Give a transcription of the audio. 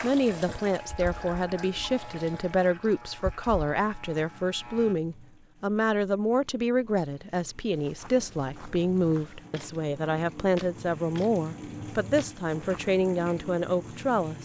Many of the plants therefore had to be shifted into better groups for color after their first blooming, a matter the more to be regretted as peonies dislike being moved. This way that I have planted several more, but this time for training down to an oak trellis.